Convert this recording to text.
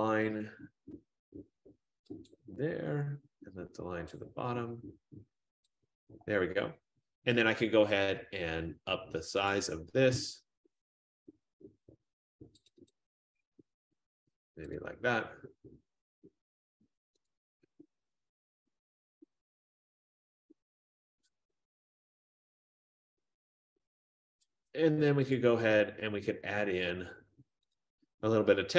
line there, and that's the line to the bottom. There we go. And then I can go ahead and up the size of this. Maybe like that. And then we could go ahead and we could add in a little bit of text.